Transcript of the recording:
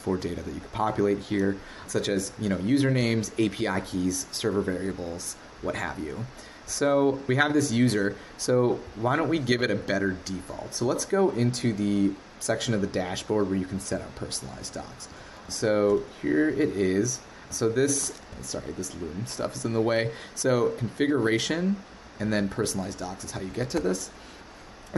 for data that you can populate here, such as, usernames, API keys, server variables, what have you. So we have this user, so why don't we give it a better default? So let's go into the section of the dashboard where you can set up personalized docs. So here it is. So this Loom stuff is in the way. So configuration and then personalized docs is how you get to this.